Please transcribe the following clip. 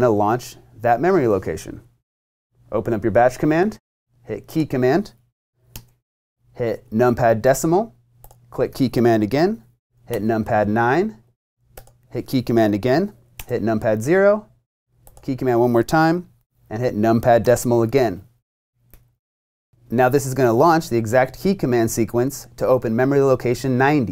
Now launch that memory location. Open up your batch command, hit key command, hit numpad decimal, click key command again, hit numpad 9, hit key command again, hit numpad 0, key command one more time, and hit numpad decimal again. Now this is going to launch the exact key command sequence to open memory location 90.